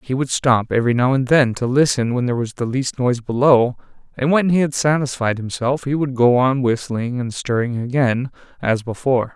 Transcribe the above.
He would stop every now and then to listen when there was the least noise below, and when he had satisfied himself, he would go on whistling and stirring again, as before.